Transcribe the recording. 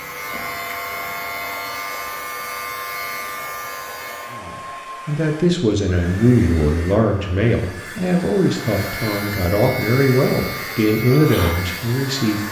That this was an unusually large male, I have always thought Tom got off very well, being in the village and received